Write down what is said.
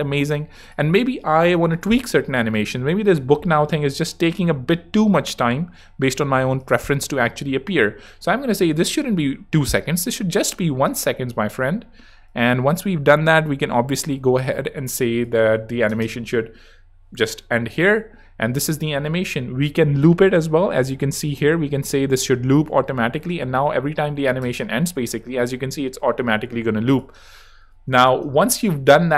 amazing. And maybe I want to tweak certain animations. Maybe this book now thing is just taking a bit too much time based on my own preference to actually appear. So I'm going to say this shouldn't be 2 seconds. This should just be 1 second, my friend. And once we've done that, we can obviously go ahead and say that the animation should just end here. And this is the animation. We can loop it as well. As you can see here, we can say this should loop automatically. And now every time the animation ends, basically, as you can see, it's automatically going to loop. Now, once you've done that,